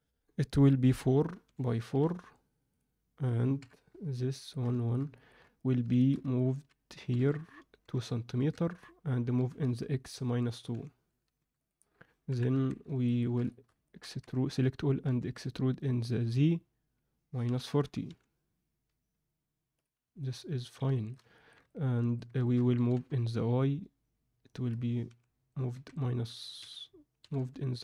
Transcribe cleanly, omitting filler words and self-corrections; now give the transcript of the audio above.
it will be 4 by 4, and this one will be moved here 2 centimeter and move in the x -2. Then we will extrude, select all and extrude in the z -40. This is fine. And we will move in the y, it will be moved in the